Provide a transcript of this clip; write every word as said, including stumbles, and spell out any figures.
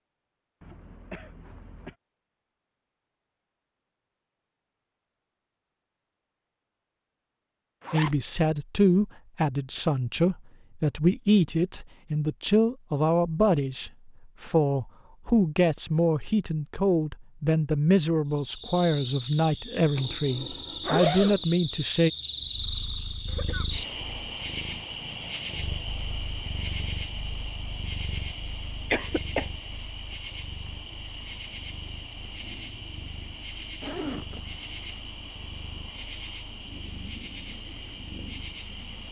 May be said too, added Sancho, that we eat it in the chill of our bodies, for who gets more heat and cold than the miserable squires of knight-errantry? I do not mean to say